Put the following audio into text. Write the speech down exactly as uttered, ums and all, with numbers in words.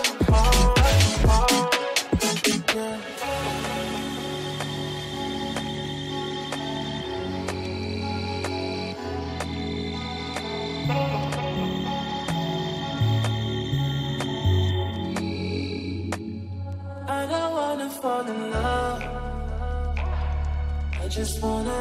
I don't wanna fall in love, I just wanna